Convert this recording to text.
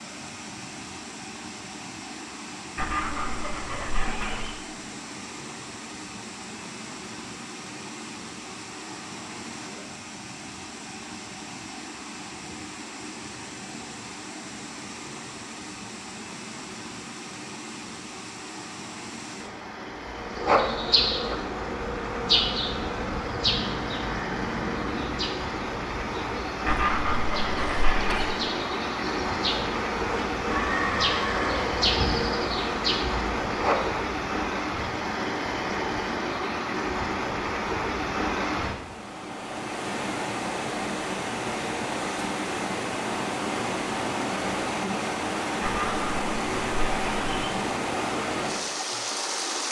(no speech)